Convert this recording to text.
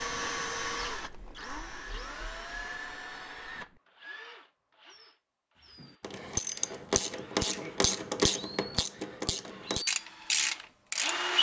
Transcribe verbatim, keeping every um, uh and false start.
(no speech)